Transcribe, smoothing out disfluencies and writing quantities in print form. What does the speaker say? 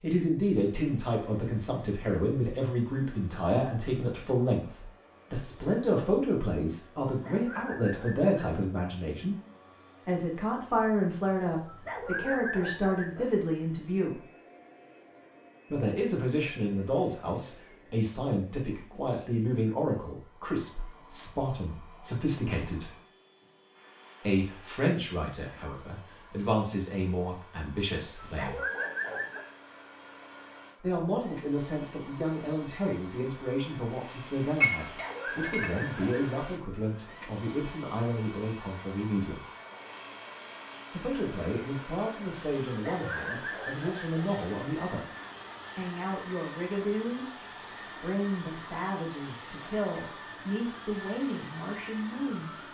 It is indeed a tin type of the consumptive heroine, with every group entire and taken at full length. The Splendor photoplays are the great outlet for their type of imagination. As it caught fire and flared up, the characters started vividly into view. But there is a physician in the doll's house, a scientific, quietly moving oracle, crisp, Spartan, sophisticated. A French writer, however, advances a more ambitious play. They are models in the sense that the young Ellen Terry was the inspiration for what Sir Galahad, which would then be a rough equivalent of the Ibsen irony or a contrary medium. The photoplay is as far from the stage on the one hand as it is from the novel on the other. Hang out your rigadoons, bring the savages to kill, 'neath the waning Martian moons.